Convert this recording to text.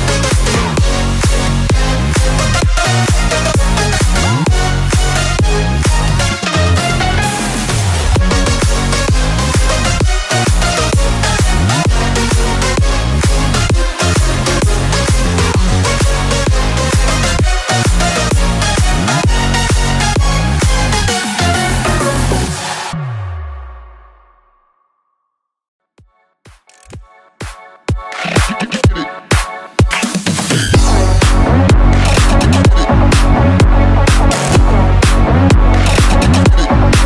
(no speech)